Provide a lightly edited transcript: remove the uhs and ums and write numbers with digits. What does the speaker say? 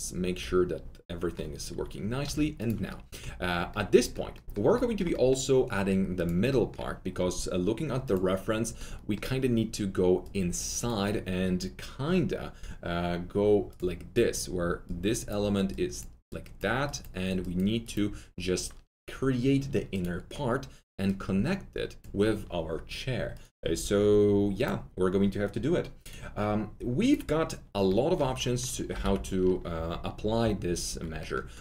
make sure that everything is working nicely. And now at this point, we're going to be also adding the middle part, because looking at the reference, we kind of need to go inside and kind of go like this, where this element is like that, and we need to just create the inner part and connect it with our chair. So yeah, we're going to have to do it. We've got a lot of options to how to apply this measure.